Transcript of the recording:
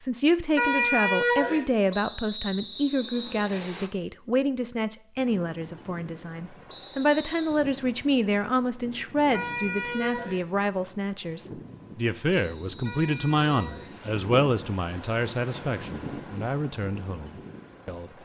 Since you've taken to travel, every day about post time an eager group gathers at the gate, waiting to snatch any letters of foreign design. And by the time the letters reach me, they are almost in shreds through the tenacity of rival snatchers. The affair was completed to my honor, as well as to my entire satisfaction, and I returned home.